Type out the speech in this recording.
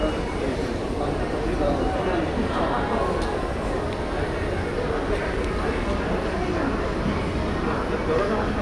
(no speech)